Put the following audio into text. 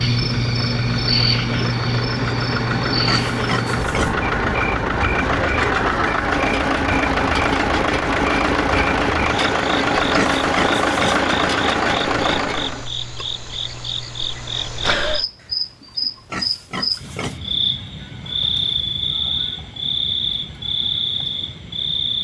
(no speech)